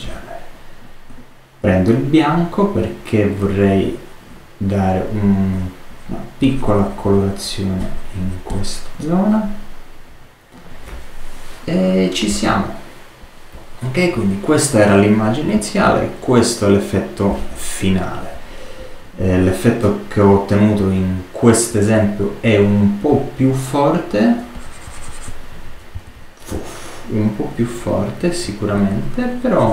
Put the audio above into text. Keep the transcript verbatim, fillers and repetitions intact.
Prendo il bianco perché vorrei dare un, una piccola colorazione in questa zona e ci siamo. Ok, quindi questa era l'immagine iniziale, questo è l'effetto finale. Eh, l'effetto che ho ottenuto in questo esempio è un po' più forte, un po' più forte sicuramente, però